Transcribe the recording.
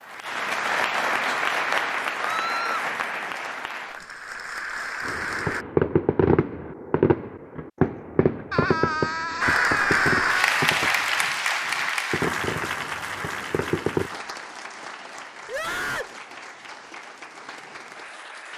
(no speech)